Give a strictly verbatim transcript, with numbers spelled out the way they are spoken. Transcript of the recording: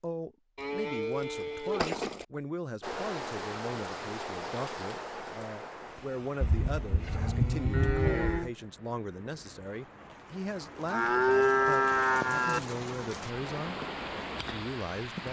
Oh, maybe once or twice, when Will has positively known of a case where a doctor, uh, where one of the others has continued to call on patients longer than necessary, he has laughed about it, but happen to know where the toes are? He realized that